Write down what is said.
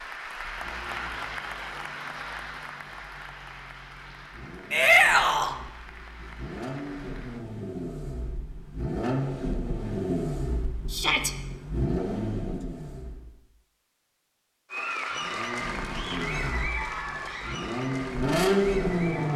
Shit!